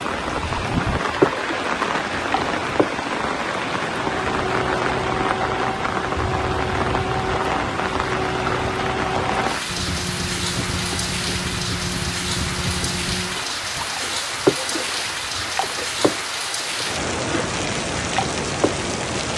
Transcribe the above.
(no speech)